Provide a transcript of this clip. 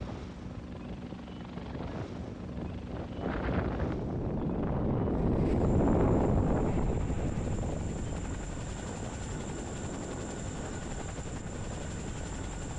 (no speech)